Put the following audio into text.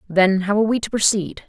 Then how are we to proceed?